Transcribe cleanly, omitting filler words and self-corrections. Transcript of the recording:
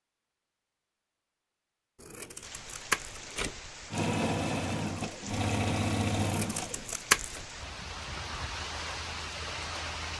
(no speech)